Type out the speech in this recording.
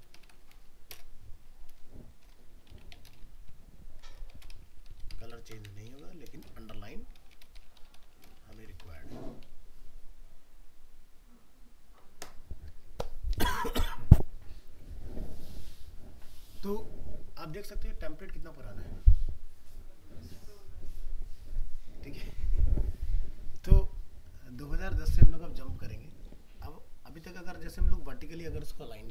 Colour change नहीं होगा, लेकिन अंडरलाइन हमें रिक्वायर्ड है। तो आप देख सकते हैं टेम्पलेट कितना पुराना है, ठीक है। तो 2010 से हम लोग अब जंप करेंगे। अब अभी तक अगर जैसे हम लोग वर्टिकली अगर उसको लाइन